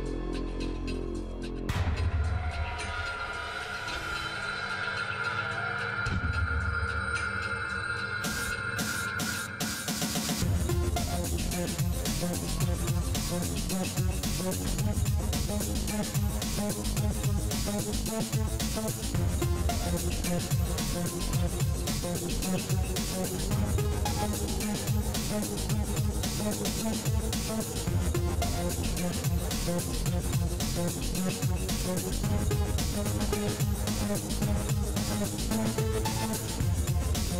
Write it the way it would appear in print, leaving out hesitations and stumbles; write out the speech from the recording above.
(no speech)